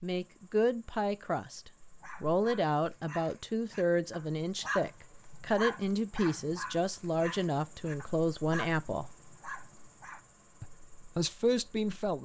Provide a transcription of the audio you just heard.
Make good pie crust. Roll it out about 2/3 of an inch thick. Cut it into pieces just large enough to enclose one apple. Has first been felt